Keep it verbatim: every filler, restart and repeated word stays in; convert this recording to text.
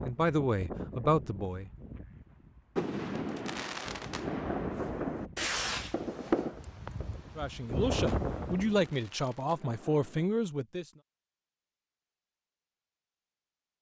And by the way, about the boy. Crashing Ilusha, would you like me to chop off my four fingers with this knife?